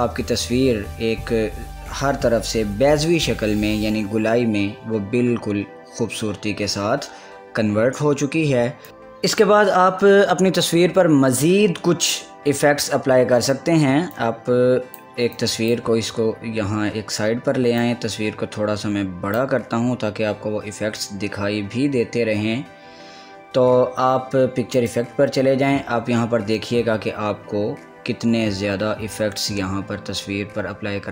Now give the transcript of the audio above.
आपकी तस्वीर एक हर तरफ से बैजवी शक्ल में यानी गुलाई में वो बिल्कुल खूबसूरती के साथ कन्वर्ट हो चुकी है। इसके बाद आप अपनी तस्वीर पर मज़ीद कुछ इफ़ेक्ट्स अप्लाई कर सकते हैं। आप एक तस्वीर को इसको यहाँ एक साइड पर ले आएँ। तस्वीर को थोड़ा सा मैं बड़ा करता हूँ ताकि आपको वो इफ़ेक्ट्स दिखाई भी देते रहें। तो आप पिक्चर इफ़ेक्ट पर चले जाएं। आप यहाँ पर देखिएगा कि आपको कितने ज़्यादा इफ़ेक्ट्स यहाँ पर तस्वीर पर अप्लाई कर